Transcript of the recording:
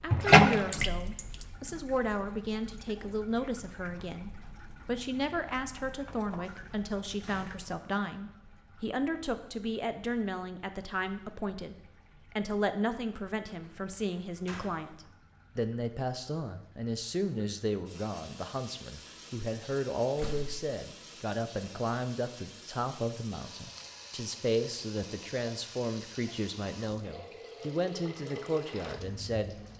After a year or so, Mrs. Wardour began to take a little notice of her again, but she never asked her to Thornwick until she found herself dying. He undertook to be at Durnmelling at the time appointed, and to let nothing prevent him from seeing his new client. Then they passed on, and as soon as they were gone, the huntsman, who had heard all they said, got up and climbed up to the top of the mountain, his face so that the transformed creatures might know him. He went into the courtyard and said,